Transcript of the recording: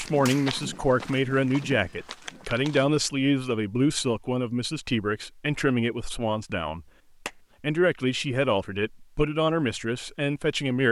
morning, Mrs. Cork made her a new jacket, cutting down the sleeves of a blue silk one of Mrs. Tebrick's and trimming it with swan's down. And directly she had altered it, put it on her mistress, and fetching a mirror